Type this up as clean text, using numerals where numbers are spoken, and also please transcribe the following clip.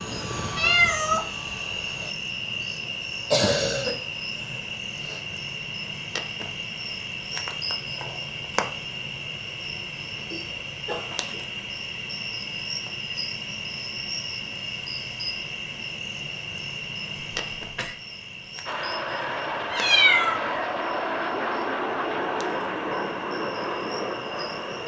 (no speech)